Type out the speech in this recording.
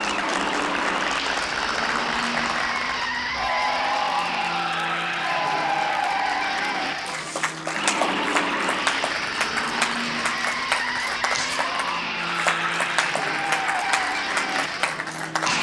(no speech)